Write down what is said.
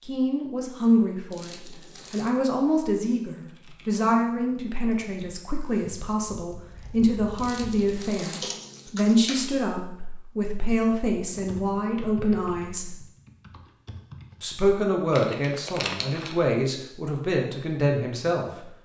Keene was hungry for it, and I was almost as eager, desiring to penetrate as quickly as possible into the heart of the affair. Then she stood up, with pale face and wide open eyes. "Spoken a word against Sodom and its ways would have been to condemn himself.